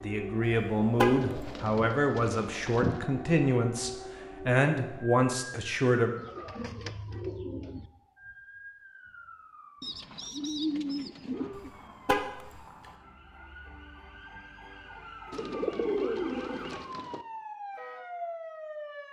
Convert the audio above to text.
The agreeable mood, however, was of short continuance, and once assured of...